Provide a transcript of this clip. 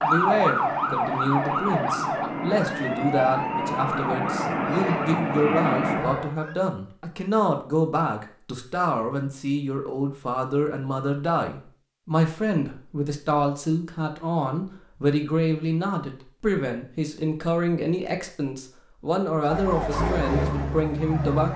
Beware, continue the prince, lest you do that which afterwards you would give your life not to have done. I cannot go back to starve and see your old father and mother die. My friend with his tall silk hat on very gravely nodded. Prevent his incurring any expense. One or other of his friends would bring him tobacco.